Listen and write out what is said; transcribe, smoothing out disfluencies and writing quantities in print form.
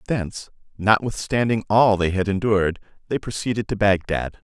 Thence, notwithstanding all they had endured, they proceeded to Baghdad.